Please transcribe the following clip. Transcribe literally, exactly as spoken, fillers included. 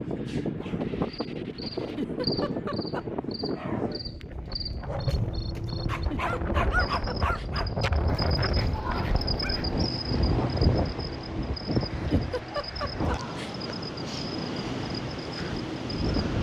(no speech)